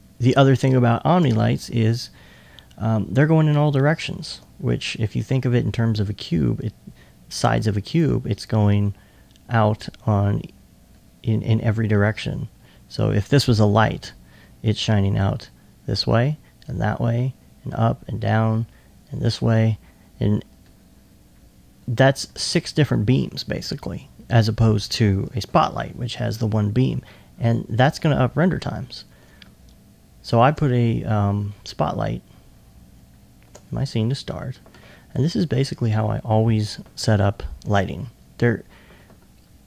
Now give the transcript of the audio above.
The other thing about Omni-Lights is they're going in all directions, which if you think of it in terms of a cube, sides of a cube, it's going out in every direction. So if this was a light, it's shining out this way and that way and up and down and this way, and that's 6 different beams basically, as opposed to a spotlight which has the one beam, and that's going to up render times. So I put a spotlight in my scene to start, and this is basically how I always set up lighting.